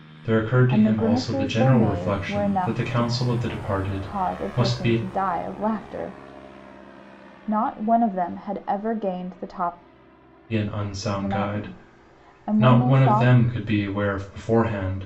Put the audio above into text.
There occurred to him also the general reflection that the counsel of the departed must be to die of laughter. Not one of them had ever gained the top. Be an unsound guide. Not one of them could be aware beforehand